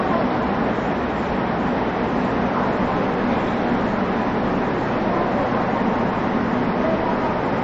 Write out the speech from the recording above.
(no speech)